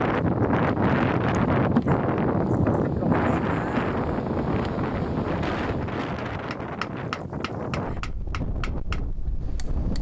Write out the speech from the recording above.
(no speech)